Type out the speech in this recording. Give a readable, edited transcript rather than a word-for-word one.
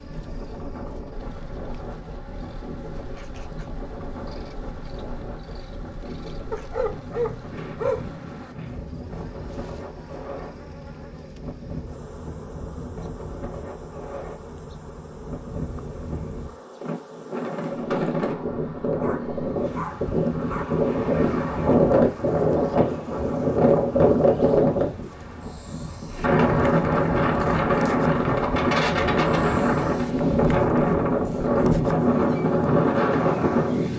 (no speech)